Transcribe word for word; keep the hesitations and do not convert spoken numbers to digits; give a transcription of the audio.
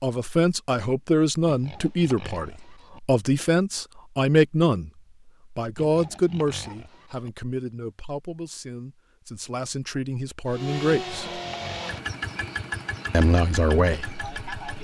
Of offense I hope there is none to either party. Of defense I make none. By God's good mercy, having committed no palpable sin since last entreating his pardon and grace. Them lugs our way.